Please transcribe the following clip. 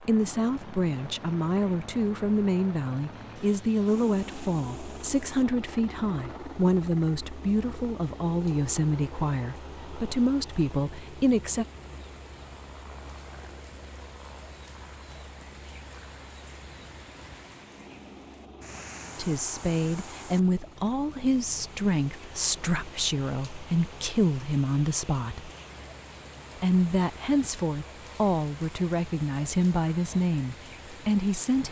In the South Branch, a mile or two from the main valley, is the Illilouette Fall, 600 feet high, one of the most beautiful of all the Yosemite choir, but to most people inaccessible. His spade, and with all his strength struck Shiro and killed him on the spot, and that henceforth all were to recognize him by this name, and he sent